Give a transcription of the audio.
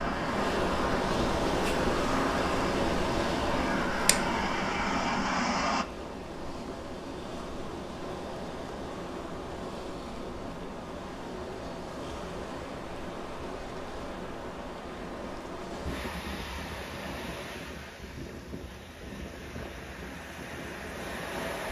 (no speech)